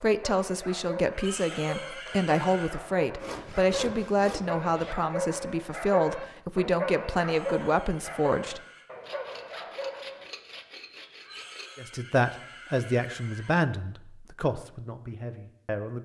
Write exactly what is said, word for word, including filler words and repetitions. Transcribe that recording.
Freight tells us we shall get Pisa again, and I hold with the freight, but I should be glad to know how the promise is to be fulfilled if we don't get plenty of good weapons forged. Suggested that, as the action was abandoned, the costs would not be heavy.